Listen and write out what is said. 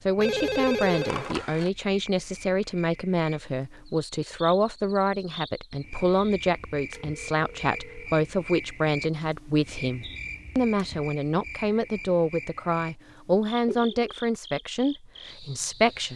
So when she found Brandon, the only change necessary to make a man of her was to throw off the riding habit and pull on the jackboots and slouch hat, both of which Brandon had with him. The matter when a knock came at the door with the cry, "All hands on deck for inspection." Inspection?